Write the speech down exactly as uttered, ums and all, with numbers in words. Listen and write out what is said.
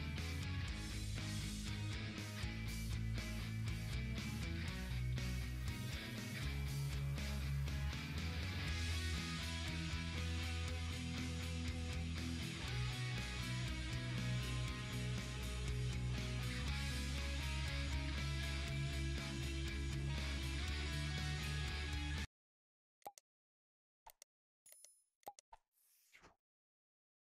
(no speech)